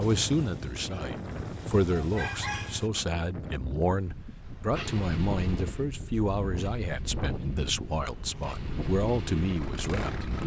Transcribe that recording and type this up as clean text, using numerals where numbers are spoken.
I was soon at their side, for their looks, so sad and worn, brought to my mind the first few hours I had spent in this wild spot, where all to me was wrapped in